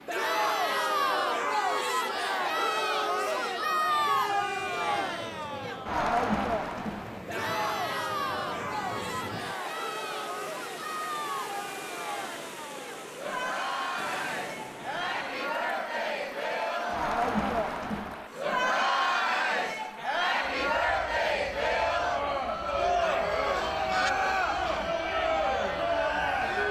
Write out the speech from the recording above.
(no speech)